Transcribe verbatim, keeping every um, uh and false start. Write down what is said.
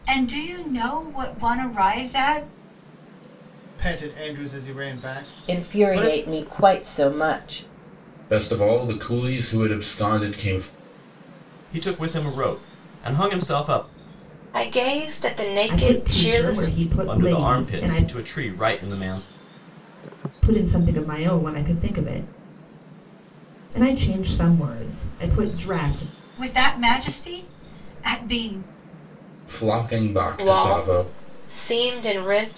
And do you know what one arrives at? Panted Andrews as he ran back. Infuriate me quite so much. Best of all, the coolies who had absconded came. He took with him a rope and hung himself up. I gazed at the naked, cheerless he put under the armpits and to a tree right in the man's. Put in something of my own when I could think of it. And I changed some words. I put dress. With that majesty, at being. Flocking back to Savo. Seamed and rent